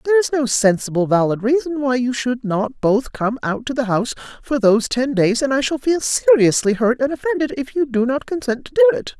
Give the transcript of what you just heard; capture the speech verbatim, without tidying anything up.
There is no sensible, valid reason why you should not both come out to the house for those ten days, and I shall feel seriously hurt and offended if you do not consent to do it."